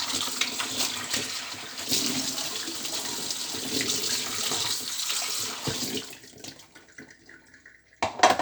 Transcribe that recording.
(no speech)